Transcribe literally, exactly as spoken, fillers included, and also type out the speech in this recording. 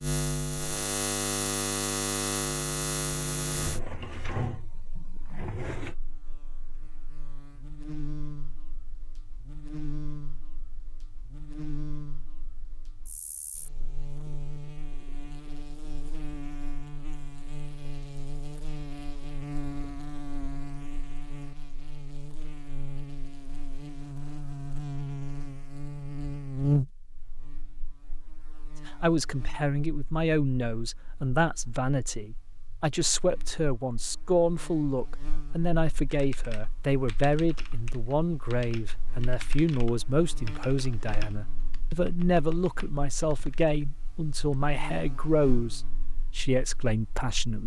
I was comparing it with my own nose, and that's vanity. I just swept her one scornful look, and then I forgave her. They were buried in the one grave, and their funeral was most imposing, Diana. Never, never look at myself again until my hair grows, she exclaimed passionately.